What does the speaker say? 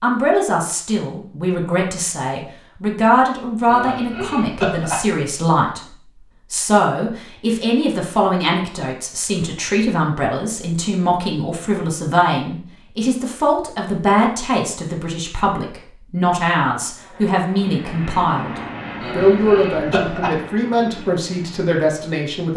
Umbrellas are still, we regret to say, regarded rather in a comic than a serious light. So, if any of the following anecdotes seem to treat of umbrellas in too mocking or frivolous a vein, it is the fault of the bad taste of the British public, not ours, who have merely compiled. Bill your invention permit free men to proceed to their destination with